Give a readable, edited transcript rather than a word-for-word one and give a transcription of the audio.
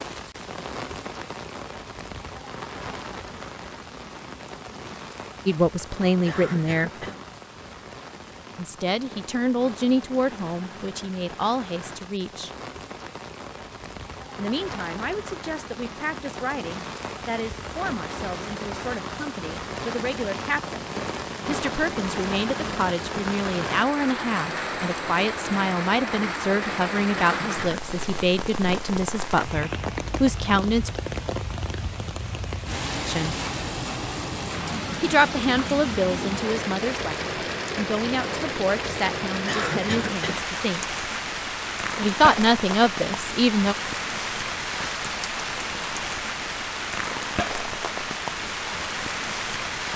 Read what was plainly written there. Instead, he turned old Ginny toward home, which he made all haste to reach. In the meantime, I would suggest that we practice riding, that is, form ourselves into a sort of company with a regular captain. Mr. Perkins remained at the cottage for nearly an hour and a half, and a quiet smile might have been observed hovering about his lips as he bade good night to Mrs. Butler, whose countenance he dropped a handful of bills into his mother's lap, and going out to the porch, sat down with his head in his hands to think. But he thought nothing of this, even though